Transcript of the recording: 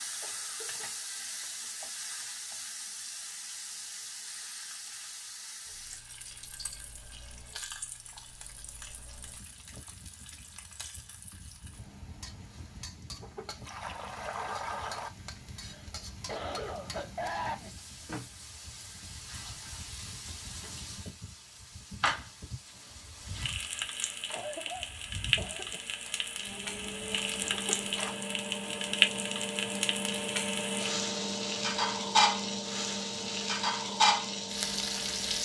(no speech)